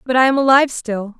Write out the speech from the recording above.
But I am alive still.